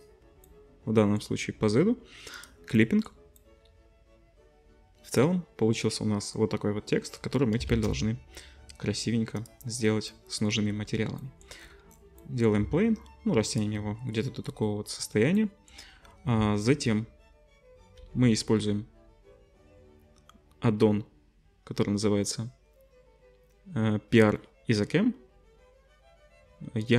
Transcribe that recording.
в данном случае по Z, клиппинг. В целом получился у нас вот такой вот текст, который мы теперь должны красивенько сделать с нужными материалами. Делаем plain, ну, растянем его где-то до такого вот состояния. Затем мы используем аддон, который называется PR Isochem.